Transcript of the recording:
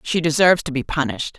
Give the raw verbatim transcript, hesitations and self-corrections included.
She deserves to be punished.